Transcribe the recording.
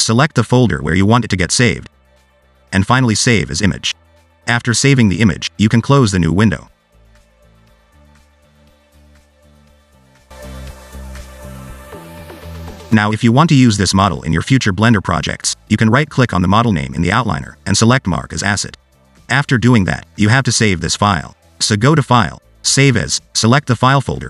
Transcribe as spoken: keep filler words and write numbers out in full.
Select the folder where you want it to get saved. And finally save as image. After saving the image, you can close the new window. Now if you want to use this model in your future Blender projects, you can right-click on the model name in the outliner and select Mark as Asset. After doing that, you have to save this file. So go to File, Save As, select the file folder